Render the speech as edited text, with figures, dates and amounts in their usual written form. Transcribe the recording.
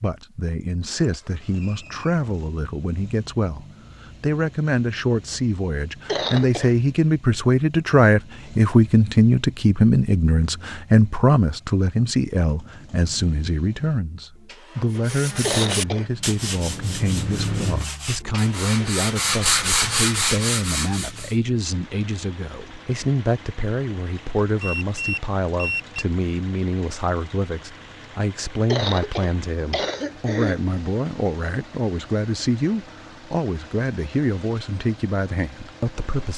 but they insist that he must travel a little when he gets well. They recommend a short sea voyage, and they say he can be persuaded to try it if we continue to keep him in ignorance and promise to let him see Elle as soon as he returns. The letter that bore the latest date of all contained this flaw. His kind roamed the outer crust with the cave bear and the mammoth ages and ages ago. Hastening back to Perry, where he pored over a musty pile of, to me, meaningless hieroglyphics, I explained my plan to him. "All right, my boy, all right. Always glad to see you. Always glad to hear your voice and take you by the hand." But the purpose